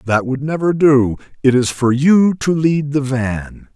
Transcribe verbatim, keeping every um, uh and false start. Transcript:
That would never do. It is for you to lead the van.